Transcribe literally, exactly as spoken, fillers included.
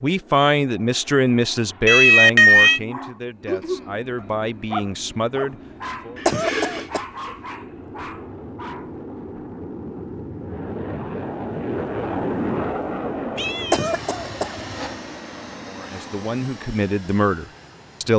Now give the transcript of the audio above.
We find that Mister and Missus Barry Langmore came to their deaths either by being smothered as the one who committed the murder.